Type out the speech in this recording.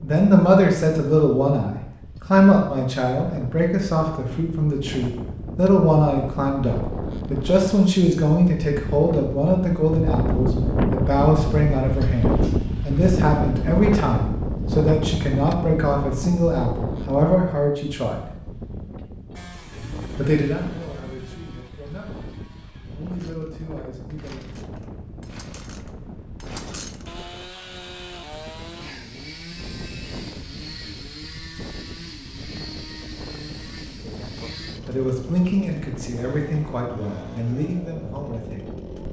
Then the mother said to little One Eye, "Climb up, my child, and break us off the fruit from the tree." Little One Eye climbed up, but just when she was going to take hold of one of the golden apples, the bough sprang out of her hands. And this happened every time, so that she could not break off a single apple, however hard she tried. But they did not know how the tree had grown up. Only little Two Eyes knew that it grew. But it was blinking and could see everything quite well, and leading them home with it.